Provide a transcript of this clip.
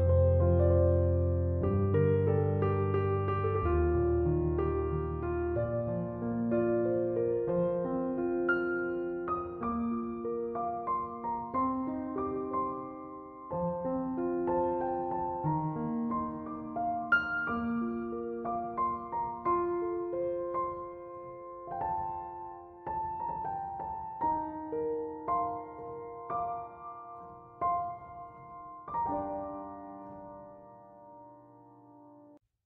(no speech)